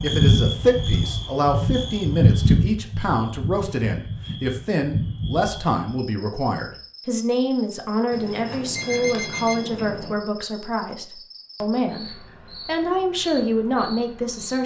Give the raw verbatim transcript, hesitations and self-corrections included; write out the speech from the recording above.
If it is a thick piece, allow fifteen minutes to each pound to roast it in. If thin, less time will be required. His name is honored in every school or college of earth where books are prized. Oh man. And I am sure you would not make this assertion